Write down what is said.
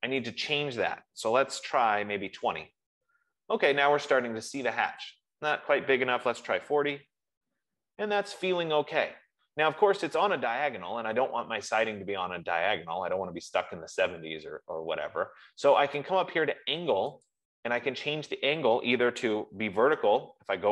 I need to change that. So let's try maybe 20. Okay, now we're starting to see the hatch. Not quite big enough, let's try 40. And that's feeling okay. Now, of course, it's on a diagonal, and I don't want my siding to be on a diagonal. I don't want to be stuck in the 70s or whatever. So I can come up here to angle, and I can change the angle either to be vertical. If I go